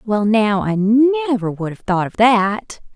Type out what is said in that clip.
Well, now I never would have thought of that.